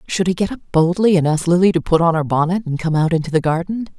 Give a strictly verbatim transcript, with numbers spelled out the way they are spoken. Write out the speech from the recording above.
Should he get up boldly and ask Lily to put on her bonnet and come out into the garden?